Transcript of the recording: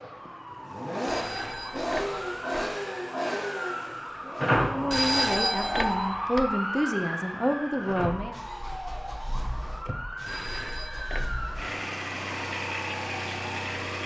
Late afternoon, full of enthusiasm over the Royal Mail.